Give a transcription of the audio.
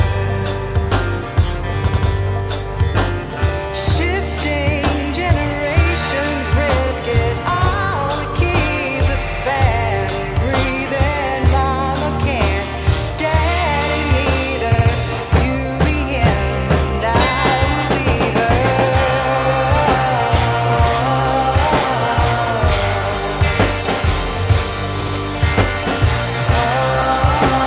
(no speech)